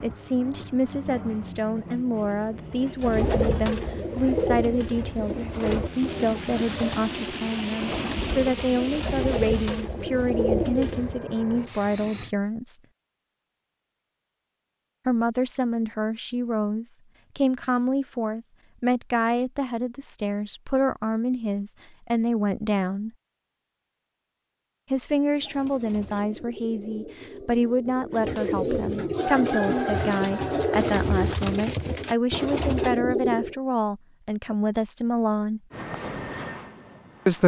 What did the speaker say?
It seemed to Mrs. Edmondstone and Laura that these words made them lose sight of the details of lace and silk that had been occupying them, so that they only saw the radiance, purity, and innocence of Amy's bridal appearance. Her mother summoned her. She rose, came calmly forth, met Guy at the head of the stairs, put her arm in his, and they went down. His fingers trembled and his eyes were hazy, but he would not let her help him. "Come, Philip," said Guy, at that last moment. "I wish you would think better of it after all, and come with us to Milan."